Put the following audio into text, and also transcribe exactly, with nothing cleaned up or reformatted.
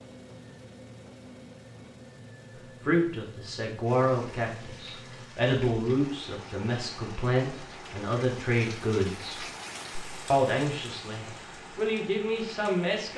Fruit of the saguaro cactus, edible roots of the mescal plant, and other trade goods. Called anxiously, "Will you give me some mescal?"